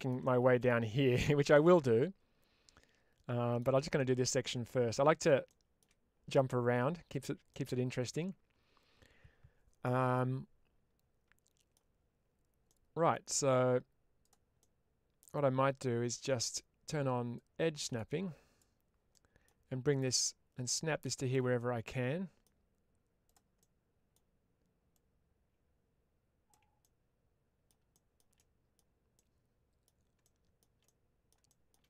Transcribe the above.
working my way down here, which I will do. But I'm just going to do this section first. I like to jump around, keeps it interesting. Right, so what I might do is just turn on edge snapping and bring this and snap this to here wherever I can.